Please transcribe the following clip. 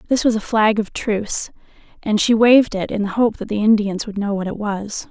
This was a flag of truce, and she waved it in the hope that the Indians would know what it was.